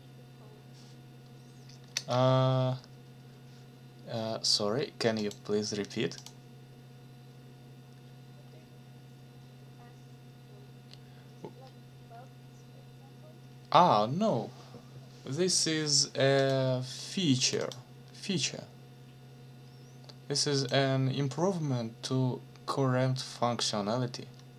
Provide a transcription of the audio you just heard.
Sorry, can you please repeat? No, this is a feature. This is an improvement to current functionality.